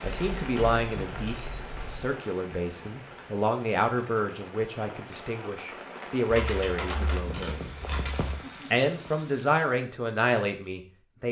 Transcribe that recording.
I seemed to be lying in a deep, circular basin, along the outer verge of which I could distinguish the irregularities of low hills. And from desiring to annihilate me,